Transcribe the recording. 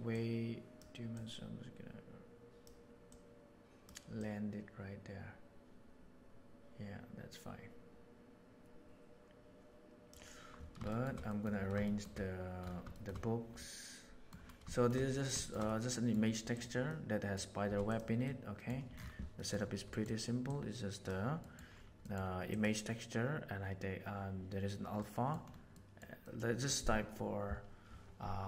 way dimension, I'm just gonna land it right there. Yeah, that's fine. But I'm gonna arrange the books. So this is just an image texture that has spider web in it. Okay, the setup is pretty simple. It's just the image texture, and I take there is an alpha. Let's just type for